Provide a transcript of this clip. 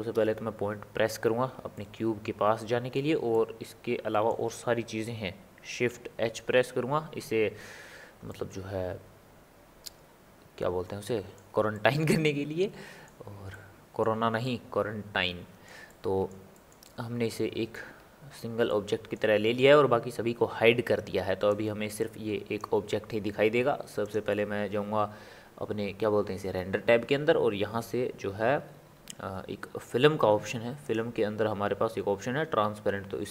सबसे पहले तो मैं पॉइंट प्रेस करूँगा अपने क्यूब के पास जाने के लिए, और इसके अलावा और सारी चीज़ें हैं। शिफ्ट H प्रेस करूँगा, इसे मतलब जो है क्या बोलते हैं उसे, क्वारंटाइन करने के लिए, और कोरोना नहीं क्वारंटाइन। तो हमने इसे एक सिंगल ऑब्जेक्ट की तरह ले लिया है और बाकी सभी को हाइड कर दिया है। तो अभी हमें सिर्फ ये एक ऑब्जेक्ट ही दिखाई देगा। सबसे पहले मैं जाऊँगा अपने क्या बोलते हैं इसे, रेंडर टैब के अंदर, और यहाँ से जो है एक फ़िल्म का ऑप्शन है। फ़िल्म के अंदर हमारे पास एक ऑप्शन है ट्रांसपेरेंट, तो